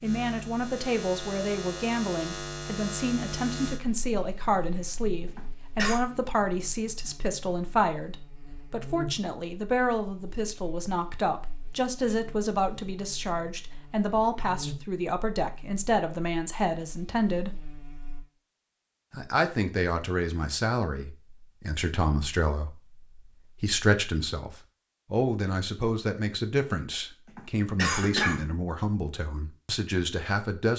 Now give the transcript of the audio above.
A man at one of the tables where they were gambling had been seen attempting to conceal a card in his sleeve, and one of the party seized his pistol and fired; but fortunately the barrel of the pistol was knocked up, just as it was about to be discharged, and the ball passed through the upper deck instead of the man's head as intended. "I think they ought to raise my salary," answered Tom Ostrello. He stretched himself. "Oh, then I suppose that makes a difference," came from the policeman in a more humble tone. "Messages to 6